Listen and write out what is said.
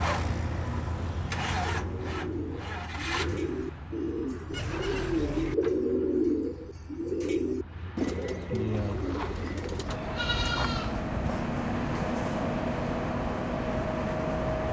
Yeah.